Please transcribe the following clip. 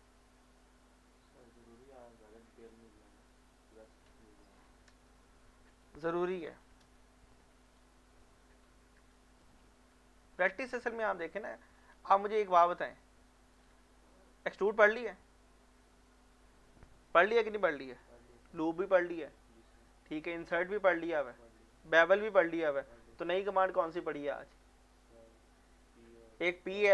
ज़रूरी है। प्रैक्टिस असल में आप देखें ना, आप मुझे एक बात बताएं, एक्सट्रूड पढ़ ली है? पढ़ लिया कि नहीं पढ़ लिया? लूप भी पढ़ लिया, ठीक है, इंसर्ट भी पढ़ लिया है, बेवल भी पढ़ लिया है। तो नई कमांड कौन सी पढ़ी है आज? एक पी है